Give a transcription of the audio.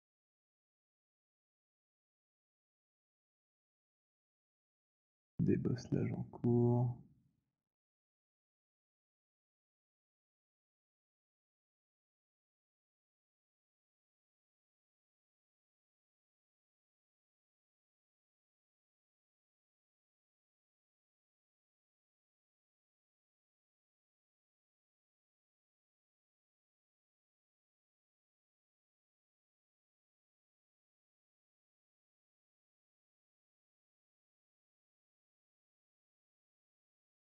Débosselage en cours.